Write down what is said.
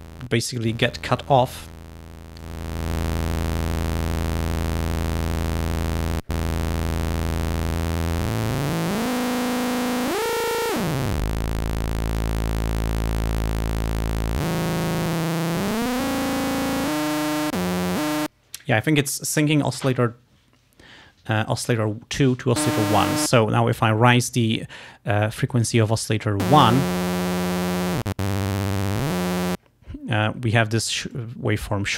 basically get cut off. Yeah, I think it's syncing oscillator 2 to oscillator 1. So now if I raise the frequency of oscillator 1, we have this waveform